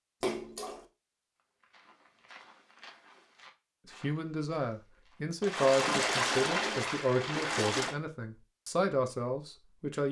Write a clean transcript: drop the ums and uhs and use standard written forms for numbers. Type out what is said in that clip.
Human desire, insofar as it is considered as the original cause of anything. Beside ourselves, which are